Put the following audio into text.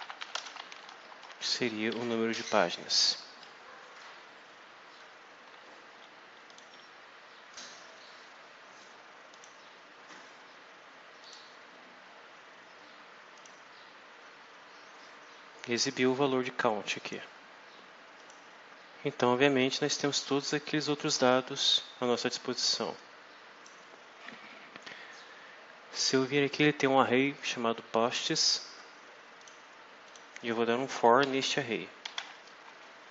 que seria o número de páginas. E exibiu o valor de count aqui. Então, obviamente, nós temos todos aqueles outros dados à nossa disposição. Se eu vir aqui, ele tem um array chamado posts, e eu vou dar um for neste array.